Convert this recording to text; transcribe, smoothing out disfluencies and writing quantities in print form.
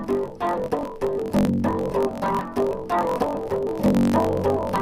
(no speech)